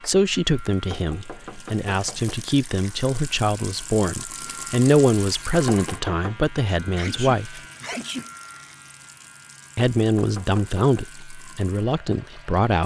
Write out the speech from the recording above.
So she took them to him, and asked him to keep them till her child was born, and no one was present at the time but the headman's wife. The headman was dumbfounded, and reluctantly brought out